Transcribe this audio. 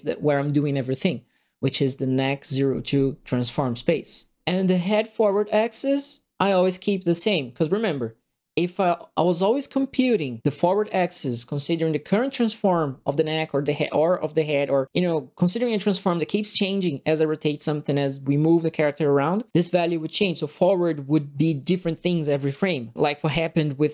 where I'm doing everything, which is the next 0 to transform space. And the head forward axis, I always keep the same, because remember, if I was always computing the forward axis, considering the current transform of the neck or the head or you know, considering a transform that keeps changing as I rotate something, as we move the character around, this value would change. So forward would be different things every frame, like what happened with